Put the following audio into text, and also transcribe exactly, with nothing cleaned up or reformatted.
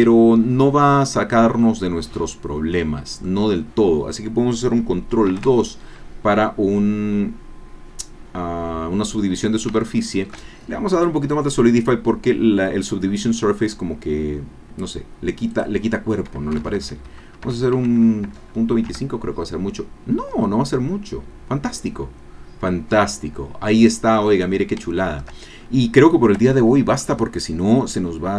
pero no va a sacarnos de nuestros problemas, no del todo. Así que podemos hacer un control dos para un, uh, una subdivisión de superficie. Le vamos a dar un poquito más de Solidify porque la, el Subdivision Surface como que, no sé, le quita, le quita cuerpo, ¿no le parece? Vamos a hacer un punto veinticinco, creo que va a ser mucho. No, no va a ser mucho. Fantástico. Fantástico. Ahí está, oiga, mire qué chulada. Y creo que por el día de hoy basta porque si no se nos va